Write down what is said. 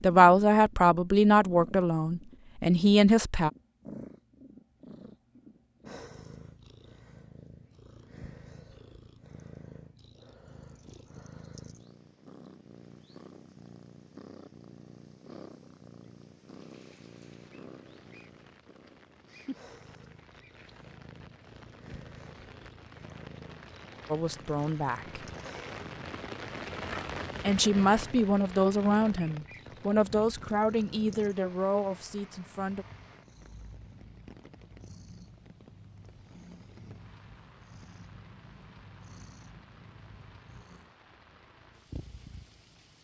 The Wowzer had probably not worked alone, and he and his pal was thrown back. And she must be one of those around him, one of those crowding either the row of seats in front of